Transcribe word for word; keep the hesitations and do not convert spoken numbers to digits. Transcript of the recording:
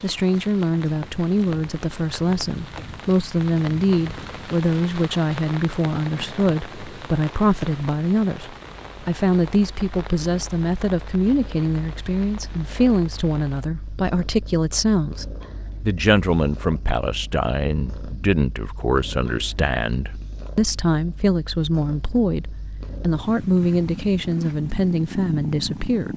The stranger learned about twenty words at the first lesson. Most of them, indeed, were those which I had before understood, but I profited by the others. I found that these people possessed the method of communicating their experience and feelings to one another by articulate sounds. The gentleman from Palestine didn't, of course, understand. This time Felix was more employed, and the heart-moving indications of impending famine disappeared.